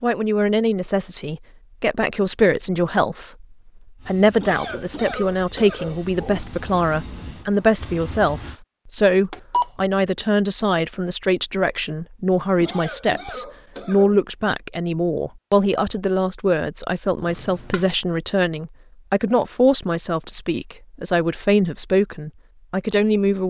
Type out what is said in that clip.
right when you are in any necessity, get back your spirits and your health. And never doubt that the step you are now taking will be the best for Clara, and the best for yourself. So, I neither turned aside from the straight direction, nor hurried my steps, nor looked back any more. While he uttered the last words, I felt my self-possession returning. I could not force myself to speak, as I would fain have spoken. I could only move